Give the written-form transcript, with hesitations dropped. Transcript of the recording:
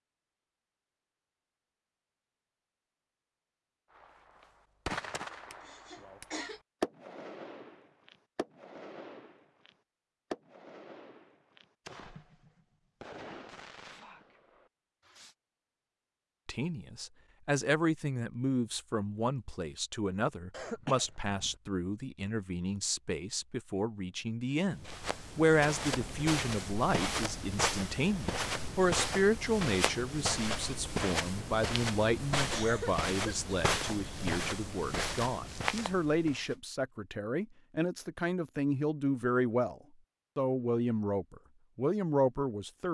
As everything that moves from one place to another must pass through the intervening space before reaching the end, whereas the diffusion of light is instantaneous, for a spiritual nature receives its form by the enlightenment whereby it is led to adhere to the Word of God. He's her ladyship's secretary, and it's the kind of thing he'll do very well. So William Roper. William Roper was 30